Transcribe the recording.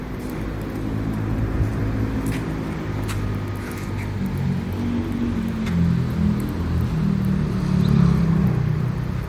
(no speech)